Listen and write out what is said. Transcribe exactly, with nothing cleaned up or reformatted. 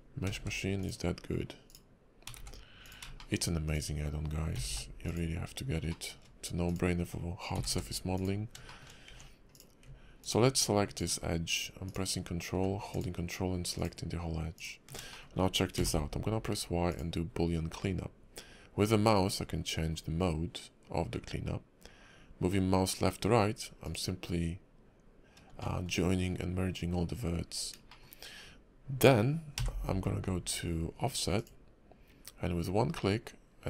Mesh Machine is that good. It's an amazing add-on, guys. You really have to get it. It's a no-brainer for hard surface modeling. So let's select this edge. I'm pressing Control, holding Control and selecting the whole edge. Now check this out. I'm gonna press Y and do Boolean cleanup. With the mouse I can change the mode of the cleanup. Moving mouse left to right, I'm simply uh, joining and merging all the verts. Then I'm gonna go to Offset, and with one click